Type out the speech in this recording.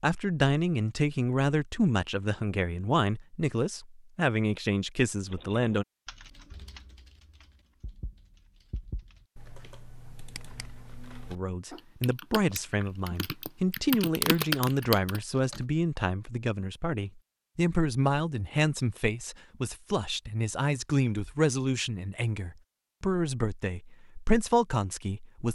After dining and taking rather too much of the Hungarian wine, Nicholas, having exchanged kisses with the landowner, roads in the brightest frame of mind, continually urging on the driver so as to be in time for the governor's party. The emperor's mild and handsome face was flushed, and his eyes gleamed with resolution and anger. Emperor's birthday, Prince Volkonsky was